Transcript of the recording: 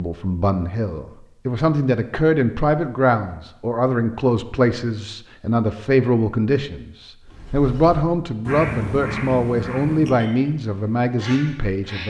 from Bun Hill. It was something that occurred in private grounds or other enclosed places and under favorable conditions. It was brought home to Grubb and Bert Smallways only by means of a magazine page